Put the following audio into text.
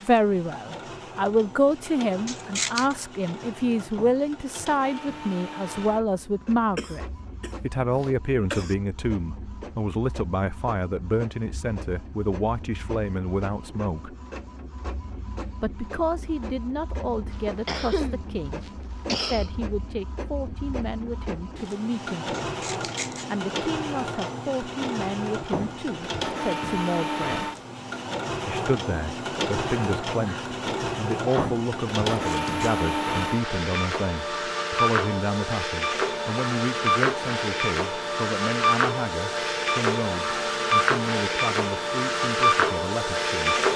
Very well. I will go to him and ask him if he is willing to side with me as well as with Margaret. It had all the appearance of being a tomb, and was lit up by a fire that burnt in its centre with a whitish flame and without smoke. But because he did not altogether trust the king, he said he would take 14 men with him to the meeting place. And the king must have 14 men with him too, said Sir Mordred. She stood there, her fingers clenched, and the awful look of malevolence gathered and deepened on her face. Followed him down the passage, and when he reached the great central cave, saw that many Amahagga, some robed, and some merely clad in the sweet simplicity of a leopard skin,